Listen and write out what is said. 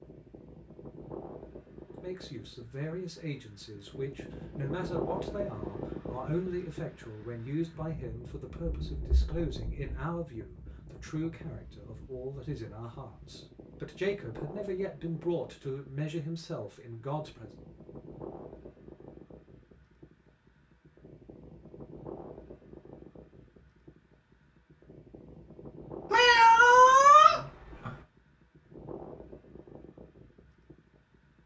Makes use of various agencies which, no matter what they are only effectual when used by him for the purpose of disclosing in our view the true character of all that is in our hearts. But Jacob had never yet been brought to measure himself in God's presence.